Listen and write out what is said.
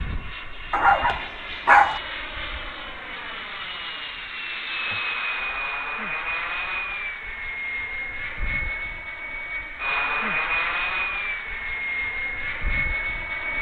(no speech)